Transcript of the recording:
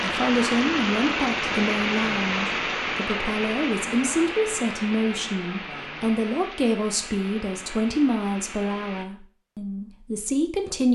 I followed him and went back to the main land. The propeller was instantly set in motion, and the log gave us speed as 20 miles per hour. The sea continued